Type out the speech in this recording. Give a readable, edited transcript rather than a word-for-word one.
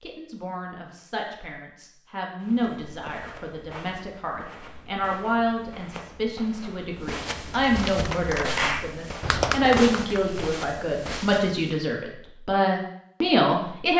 Kittens born of such parents have no desire for the domestic hearth, and are wild and suspicious to a degree. I'm no murderer, thank goodness, and I wouldn't kill you if I could, much as you deserve it. But meal, it